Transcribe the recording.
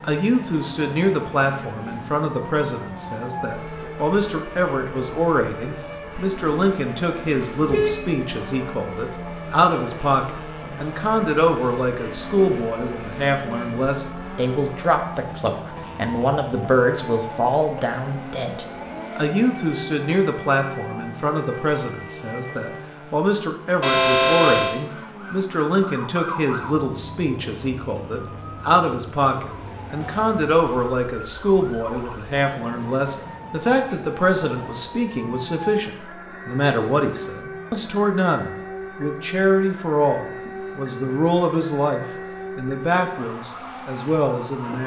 A youth who stood near the platform in front of the president says that while Mr. Everett was orating, Mr. Lincoln took his little speech, as he called it, out of his pocket and conned it over like a schoolboy with a half-learned lesson. They will drop the cloak, and one of the birds will fall down dead. A youth who stood near the platform in front of the president says that while Mr. Everett was orating, Mr. Lincoln took his little speech, as he called it, out of his pocket and conned it over like a schoolboy with a half-learned lesson. The fact that the president was speaking was sufficient, no matter what he said. Malice toward none, with charity for all, was the rule of his life in the backwoods as well as in the